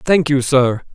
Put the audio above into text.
Thank you, sir.